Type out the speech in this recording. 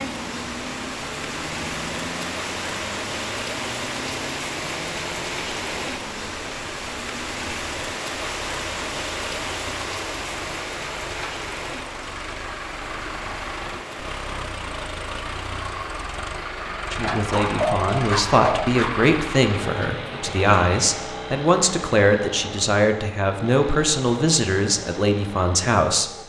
With Lady Fawn was thought to be a great thing for her, to the eyes, and once declared that she desired to have no personal visitors at Lady Fawn's house.